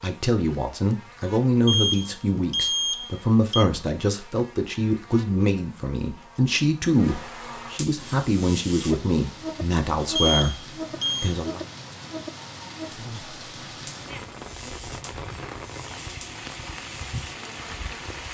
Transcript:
I tell you, Watson, I've only known her these few weeks, but from the first I just felt that she was made for me, and she too. She was happy when she was with me, and that I'll swear. There's a lot.